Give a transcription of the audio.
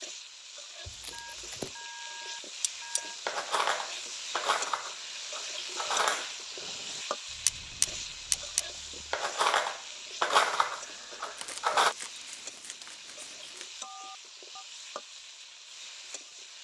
(no speech)